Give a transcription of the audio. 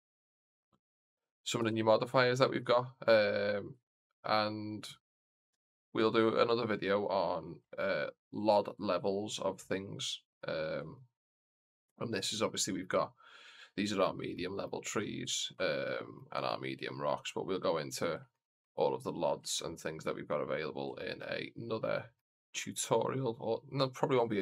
some of the new modifiers that we've got, and we'll do another video on LOD levels of things. And this is obviously these are our medium level trees and our medium rocks, but we'll go into all of the LODs and things that we've got available in another tutorial, or no, probably won't be